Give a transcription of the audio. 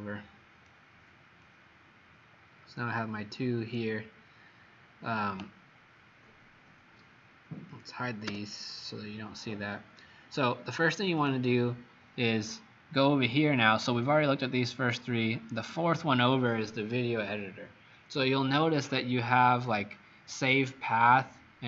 So now I have my 2 here. Let's hide these so that you don't see that. So the first thing you want to do is go over here now. So we've already looked at these first 3. The 4th one over is the video editor. So you'll notice that you have like save path